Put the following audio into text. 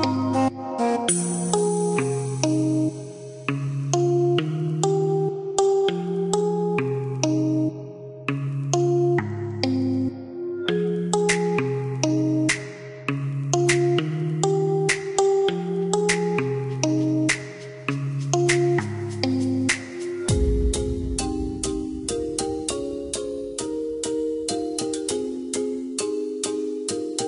(no speech)